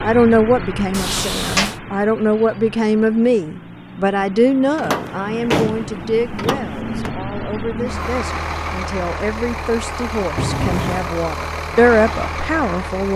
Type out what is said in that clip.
I don't know what became of Sam. I don't know what became of me. But I do know I am going to dig wells all over this desert until every thirsty horse can have water. Stir up a powerful